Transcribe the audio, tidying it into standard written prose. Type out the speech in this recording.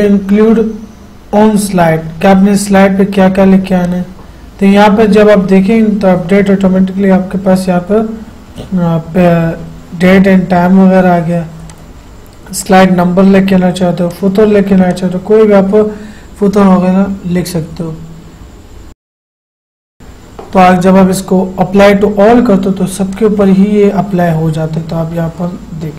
Include on slide, क्या अपने slide पे क्या क्या लेके आना है। तो यहाँ पर जब आप देखेंगे तो अपडेट ऑटोमेटिकली आपके पास यहाँ पर डेट एंड टाइम वगैरह आ गया। स्लाइड नंबर लेके आना चाहते हो, फोटो लेके आना चाहते हो, कोई भी आप फोटो वगैरह लिख सकते हो। तो आज जब आप इसको अप्लाई टू ऑल करते हो तो सबके ऊपर ही ये अप्लाई हो जाता है। तो आप यहाँ पर देख